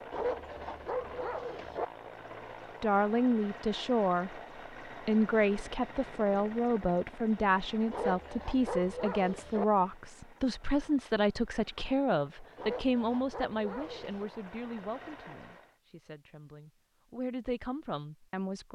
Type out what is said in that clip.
Darling leaped ashore, and Grace kept the frail rowboat from dashing itself to pieces against the rocks. Those presents that I took such care of, that came almost at my wish and were so dearly welcome to me, she said, trembling. Where did they come from? Em was